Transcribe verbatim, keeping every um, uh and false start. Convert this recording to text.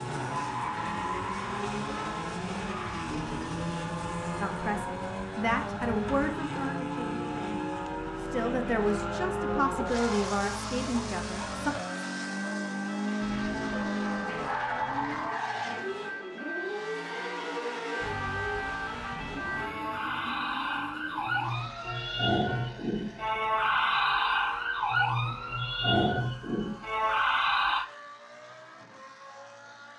Not pressing. That, at a word from her, still that there was just a possibility of our escaping together. Something